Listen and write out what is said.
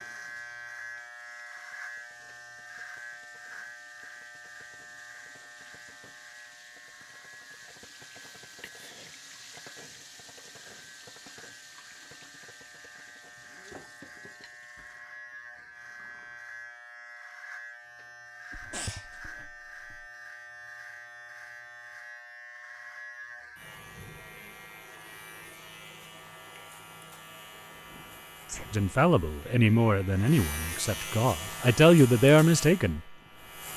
Infallible any more than anyone except God. I tell you that they are mistaken.